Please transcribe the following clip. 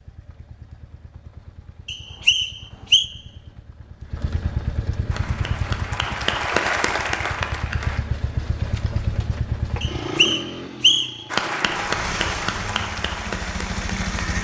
(no speech)